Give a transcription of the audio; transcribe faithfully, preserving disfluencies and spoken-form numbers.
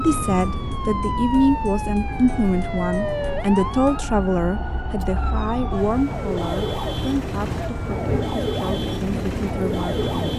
He said that the evening was an inclement one, and the tall traveler had the high, warm collar turned up to protect his throat against the bitter wild air.